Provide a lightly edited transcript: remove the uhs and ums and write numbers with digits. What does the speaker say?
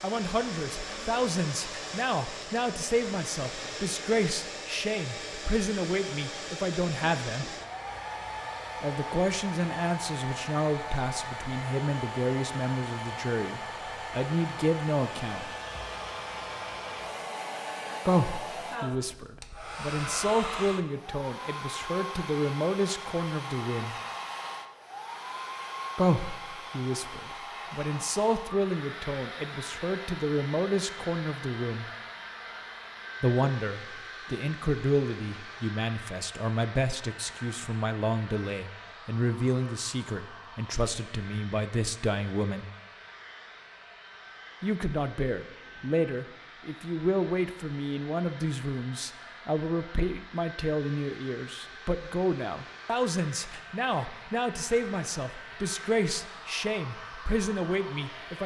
I want hundreds, thousands, now to save myself. Disgrace, shame, prison await me if I don't have them. Of the questions and answers which now passed between him and the various members of the jury, I need give no account. Go, he whispered, but in so thrilling a tone it was heard to the remotest corner of the room. Go, he whispered, but in so thrilling a tone it was heard to the remotest corner of the room. The wonder, the incredulity you manifest are my best excuse for my long delay in revealing the secret entrusted to me by this dying woman. You could not bear it. Later, if you will wait for me in one of these rooms, I will repeat my tale in your ears. But go now. Thousands, now to save myself. Disgrace, shame, prison await me if